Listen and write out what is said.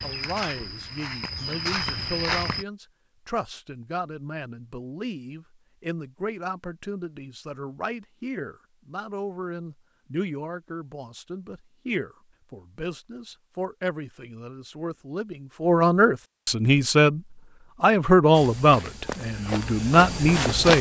Arise, ye millions of Philadelphians, trust in God and man, and believe in the great opportunities that are right here, not over in New York or Boston, but here, for business, for everything that is worth living for on earth. And he said, I have heard all about it, and you do not need to say